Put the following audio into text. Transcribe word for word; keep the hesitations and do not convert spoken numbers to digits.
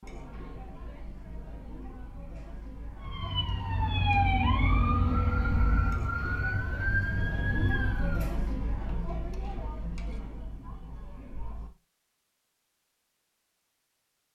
(no speech)